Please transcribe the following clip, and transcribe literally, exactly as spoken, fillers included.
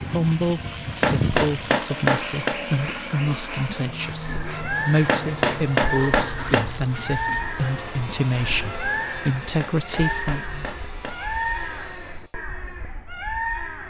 Humble, simple, submissive and unostentatious. Motive, impulse, incentive and intimation. Integrity, fact.